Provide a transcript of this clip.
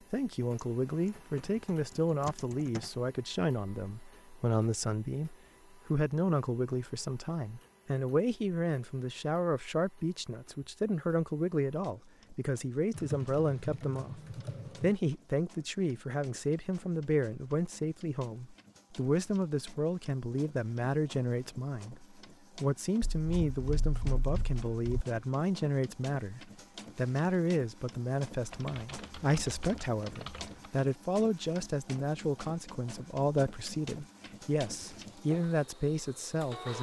Thank you, Uncle Wiggily, for taking the stone off the leaves so I could shine on them, went on the Sunbeam, who had known Uncle Wiggily for some time. And away he ran from the shower of sharp beech nuts, which didn't hurt Uncle Wiggily at all, because he raised his umbrella and kept them off. Then he thanked the tree for having saved him from the bear and went safely home. The wisdom of this world can believe that matter generates mind. What seems to me the wisdom from above can believe that mind generates matter, that matter is but the manifest mind. I suspect, however, that it followed just as the natural consequence of all that preceded. Yes, even that space itself was